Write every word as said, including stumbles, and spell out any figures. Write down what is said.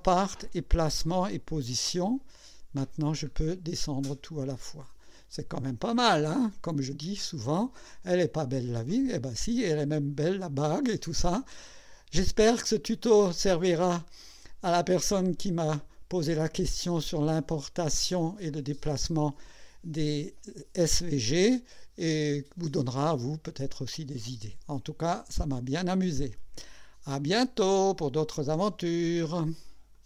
part et placement et position. Maintenant, je peux descendre tout à la fois. C'est quand même pas mal, hein? Comme je dis souvent, elle n'est pas belle la vie. Eh bien si, elle est même belle la bague et tout ça. J'espère que ce tuto servira à la personne qui m'a posé la question sur l'importation et le déplacement des S V G et vous donnera à vous peut-être aussi des idées. En tout cas, ça m'a bien amusé. À bientôt pour d'autres aventures.